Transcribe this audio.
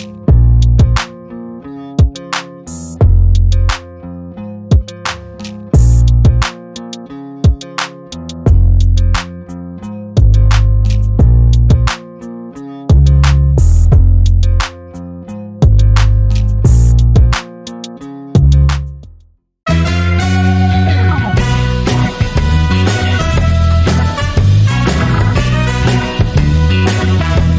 (no speech)